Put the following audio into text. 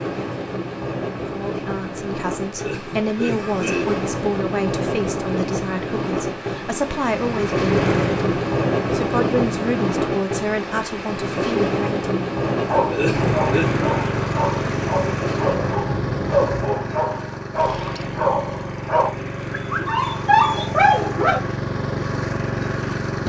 Sarcasms. And the meal was at once borne away to feast on the desired cookers, a supply always being available. So Godwin's rudeness towards her and utter want of feeling angered him.